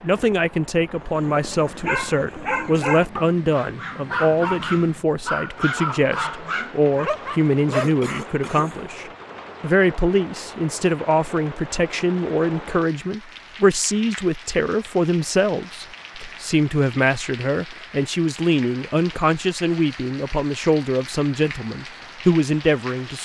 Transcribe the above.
Nothing I can take upon myself to assert was left undone of all that human foresight could suggest, or human ingenuity could accomplish. The very police, instead of offering protection or encouragement, were seized with terror for themselves, seemed to have mastered her, and she was leaning, unconscious and weeping, upon the shoulder of some gentleman, who was endeavoring to